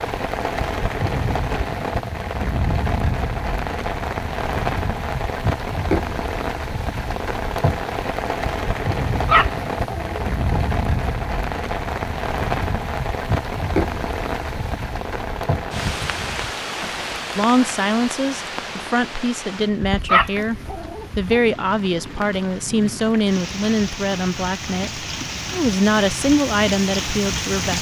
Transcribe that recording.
Long silences, the front piece that didn't match her hair, the very obvious parting that seemed sewn in with linen thread on black net. There was not a single item that appealed to Rebecca.